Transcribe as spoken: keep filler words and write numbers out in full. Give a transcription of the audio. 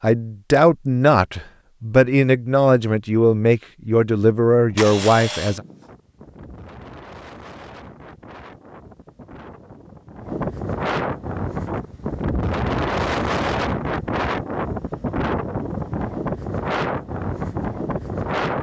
I doubt not, but in acknowledgment you will make your deliverer your wife as